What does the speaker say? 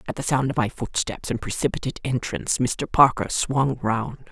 At the sound of my footsteps and precipitate entrance, Mr. Parker swung round.